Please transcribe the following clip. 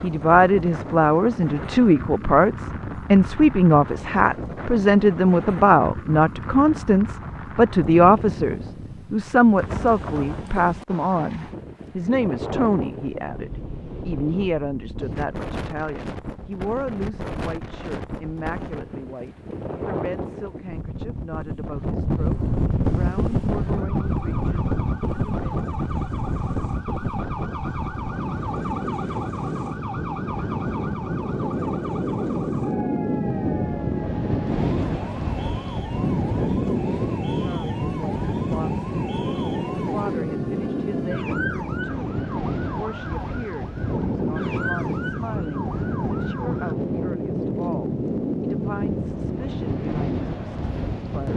He divided his flowers into 2 equal parts, and sweeping off his hat, presented them with a bow, not to Constance, but to the officers, who somewhat sulkily passed them on. "His name is Tony," he added. Even he had understood that much Italian. He wore a loose white shirt, immaculately white, a red silk handkerchief knotted about his throat, brown corduroy breeches. Father had finished his egg before she appeared, nonchalant and smiling, but she were out the earliest of all. He divined suspicion behind his persistence, but